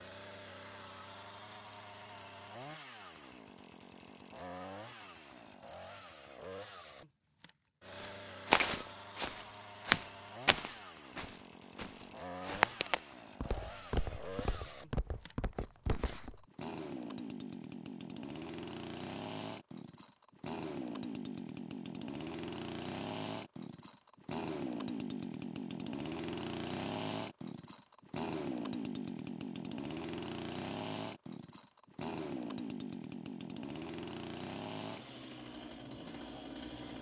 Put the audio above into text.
(no speech)